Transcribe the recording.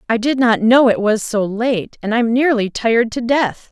I did not know it was so late, and I'm nearly tired to death.